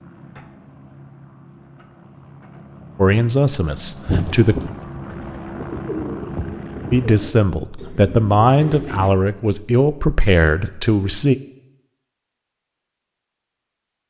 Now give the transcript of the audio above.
Orion Zosimus, to the be dissembled, that the mind of Alaric was ill prepared to receive